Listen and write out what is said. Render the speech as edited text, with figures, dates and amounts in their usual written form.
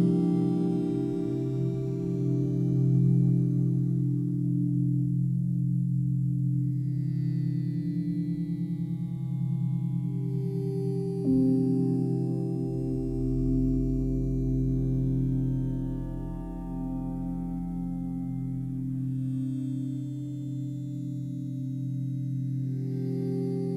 (no speech)